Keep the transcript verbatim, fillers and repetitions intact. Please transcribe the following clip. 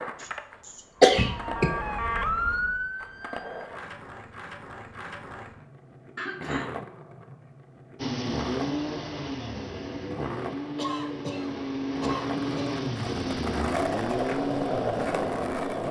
(no speech)